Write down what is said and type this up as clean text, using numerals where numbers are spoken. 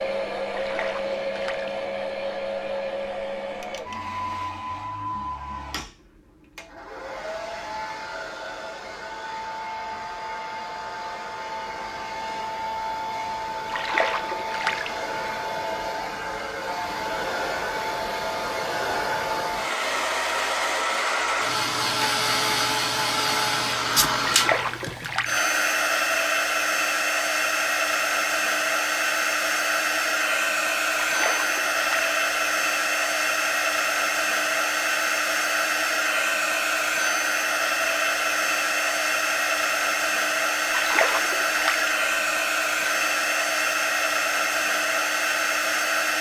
(no speech)